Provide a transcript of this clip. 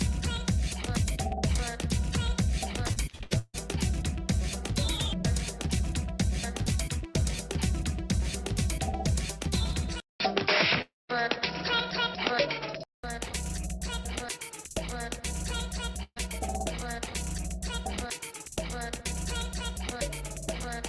(no speech)